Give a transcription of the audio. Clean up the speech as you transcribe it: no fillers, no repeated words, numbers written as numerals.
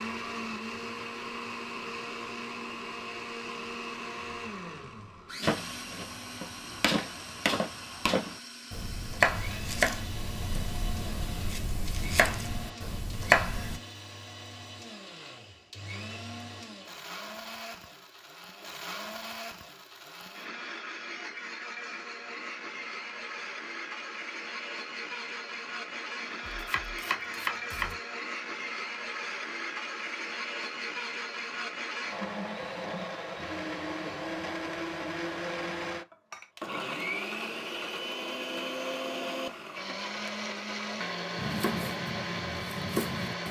(no speech)